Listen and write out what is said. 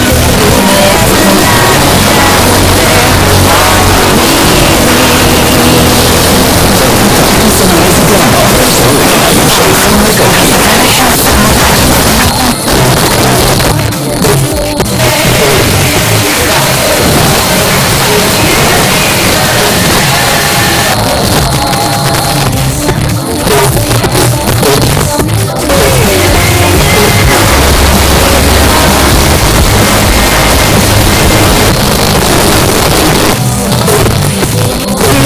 (no speech)